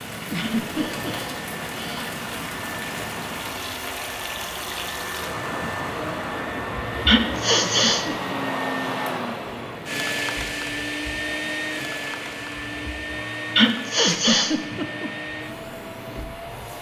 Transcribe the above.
(no speech)